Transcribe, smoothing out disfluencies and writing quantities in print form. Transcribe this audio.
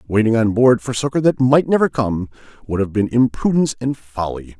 Waiting on board for succor that might never come would have been imprudence and folly.